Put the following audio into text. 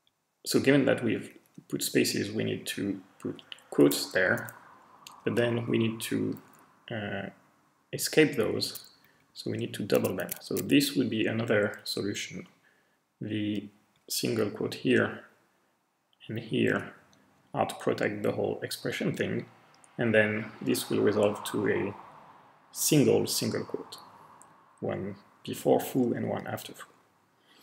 So given that we've put spaces, we need to put quotes there, but then we need to escape those, so we need to double them. So this would be another solution. The single quote here and here are to protect the whole expression thing, and then this will resolve to a single quote, one before foo and one after foo.